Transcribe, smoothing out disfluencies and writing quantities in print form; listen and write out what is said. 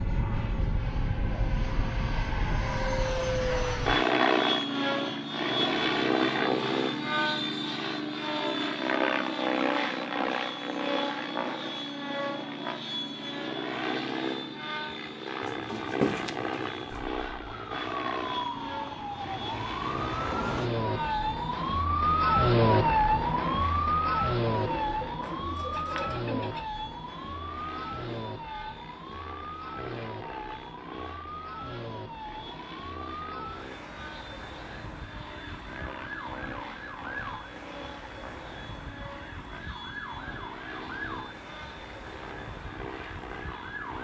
(no speech)